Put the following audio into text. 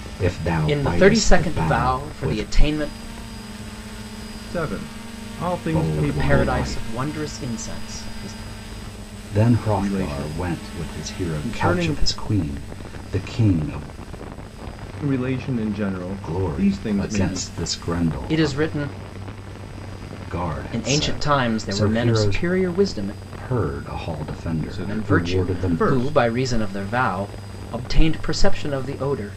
If thou in the 32nd vow for the attainment 7. All things of the paradise of wondrous incense. Then Hrothgar went with his hero couch of his queen, the king of relation in general, glory these things against this Grendel. It is written, Guard in ancient times there were men of superior wisdom, heard a hall defender, and virtue, who, by reason of their vow, obtained perception of the odor,